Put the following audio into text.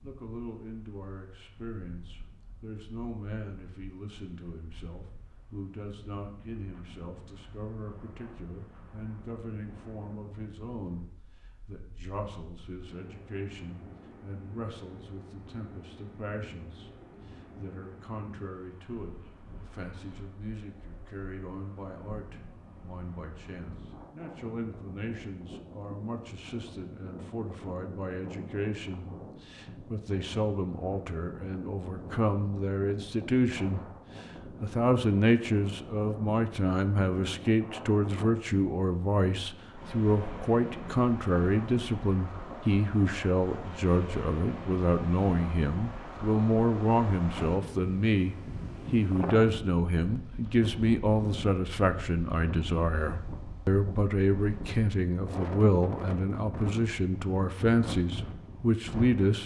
Look a little into our experience. There's no man, if he listen to himself, who does not in himself discover a particular and governing form of his own that jostles his education and wrestles with the tempest of passions that are contrary to it. The fancies of music are carried on by art, mine by chance. Natural inclinations are much assisted and fortified by education, but they seldom alter and overcome their institution. 1,000 natures of my time have escaped towards virtue or vice through a quite contrary discipline. He who shall judge of it without knowing him will more wrong himself than me. He who does know him gives me all the satisfaction I desire. They're but a recanting of the will and an opposition to our fancies, which lead us